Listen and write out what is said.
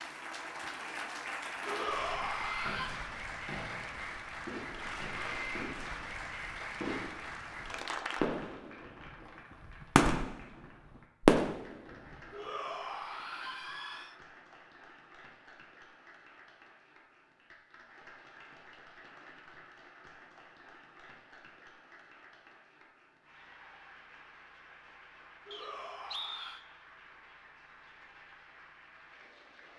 (no speech)